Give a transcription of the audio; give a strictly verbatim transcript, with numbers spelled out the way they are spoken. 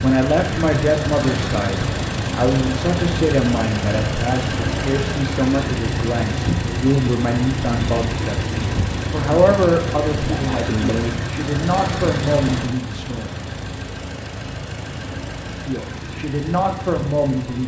When I left my dead mother's side, I was in such a state of mind that I passed with scarcely so much as a glance over my newfound love affection. For however other people might be moved, she did not for a moment believe the story. She did not for a moment believe